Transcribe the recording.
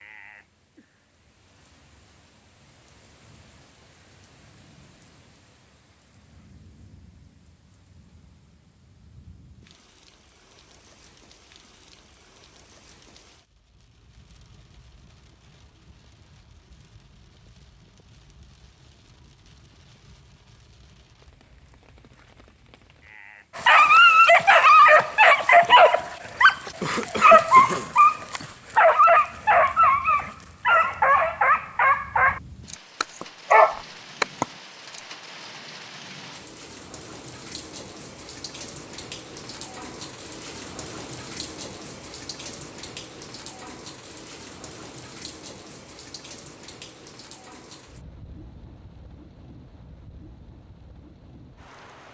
(no speech)